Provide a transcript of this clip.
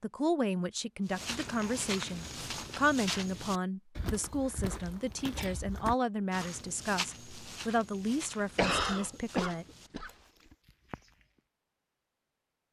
the cool way in which she conducted the conversation, commenting upon the school system, the teachers, and all other matters discussed, without the least reference to Miss Picolet.